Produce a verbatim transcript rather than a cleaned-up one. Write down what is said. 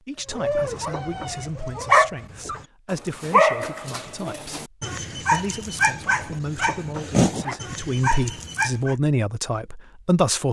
Each type has its own weaknesses and points of strengths, as differentiated from other types, and these are responsible for most of the moral differences between people. This is more than any other type, and thus for